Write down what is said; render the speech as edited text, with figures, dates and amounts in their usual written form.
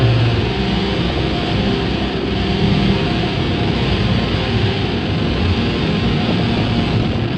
(no speech)